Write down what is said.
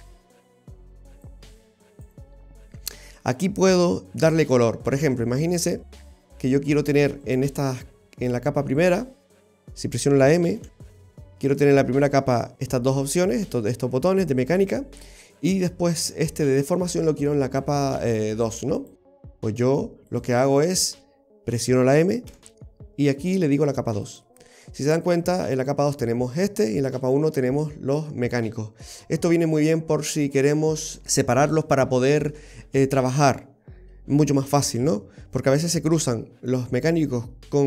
Aquí puedo darle color. Por ejemplo, imagínense que yo quiero tener en la capa primera, si presiono la M, quiero tener en la primera capa estas dos opciones, estos botones de mecánica, y después de deformación lo quiero en la capa 2, ¿no? Pues yo lo que hago es presiono la M y aquí le digo la capa 2. Si se dan cuenta, en la capa 2 tenemos y en la capa 1 tenemos los mecánicos. Esto viene muy bien por si queremos separarlos para poder trabajar mucho más fácil, ¿no? Porque a veces se cruzan los mecánicos con